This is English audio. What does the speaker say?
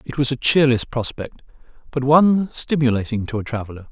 It was a cheerless prospect, but one stimulating to a traveller.